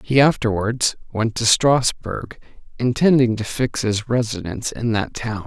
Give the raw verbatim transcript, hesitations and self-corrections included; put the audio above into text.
He afterwards went to Strasbourg, intending to fix his residence in that town.